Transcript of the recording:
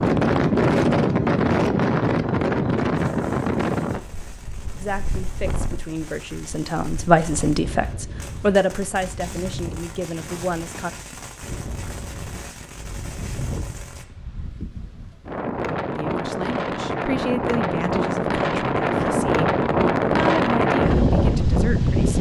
Exactly fixed between virtues and talents, vices and defects, or that a precise definition can be given of the one as the English language, appreciate the advantages of country that you see. I have an idea that we get to dessert pretty soon.